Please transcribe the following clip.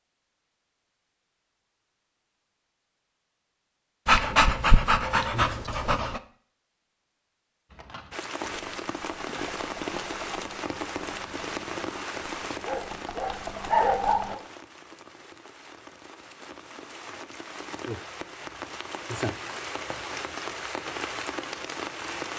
Bisa.